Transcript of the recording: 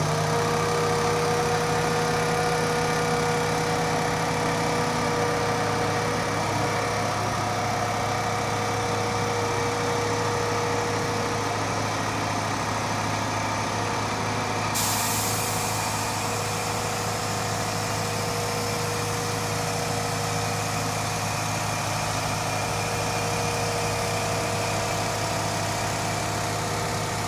(no speech)